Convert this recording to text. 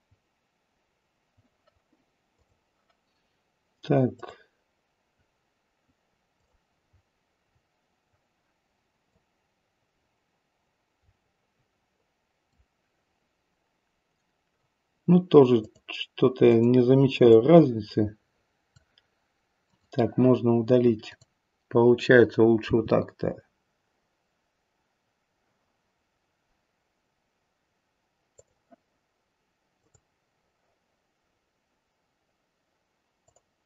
Так. Ну, тоже что-то я не замечаю разницы. Так, можно удалить. Получается лучше вот так-то.